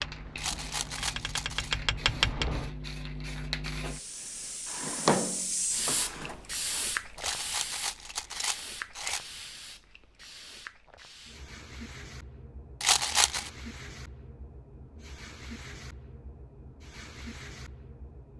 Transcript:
(no speech)